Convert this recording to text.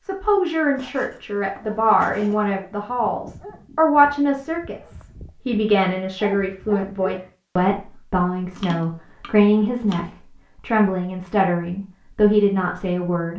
Suppose you're in church or at the bar in one of the halls, or watching a circus," he began in a sugary, fluent voice. Wet, thawing snow, craning his neck, trembling and stuttering, though he did not say a word.